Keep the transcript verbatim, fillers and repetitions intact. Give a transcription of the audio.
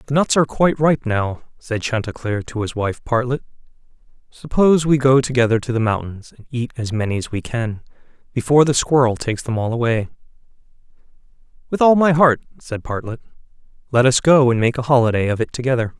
"The nuts are quite ripe now," said Chanticleer to his wife Partlet. "Suppose we go together to the mountains and eat as many as we can, before the squirrel takes them all away." "With all my heart," said Partlet. "Let us go and make a holiday of it together."